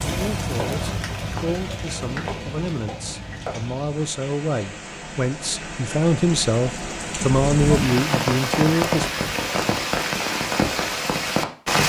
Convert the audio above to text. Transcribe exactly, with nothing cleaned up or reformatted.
All thought born to the summit of an eminence, a mile or so away, whence he found himself commanding a view of the interior district.